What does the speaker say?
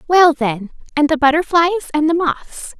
Well then, and the butterflies and the moths?